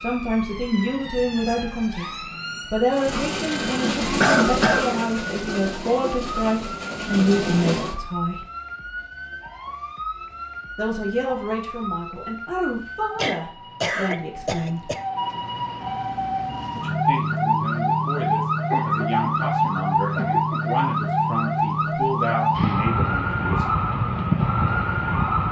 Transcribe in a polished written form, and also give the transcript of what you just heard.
Sometimes the thing yielded to him without a contest, but there were occasions when he would hasten back to the house that he might swallow up his pride and lose the note of tie. There was a yell of rage from Michael, and "Oh, father!" Randy exclaimed. I think we can record this as a young costumemonger having one of his front teeth pulled out to enable him to whisper.